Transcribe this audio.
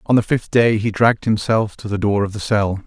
On the 5th day he dragged himself to the door of the cell,